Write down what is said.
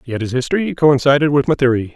Yet his history coincided with my theory.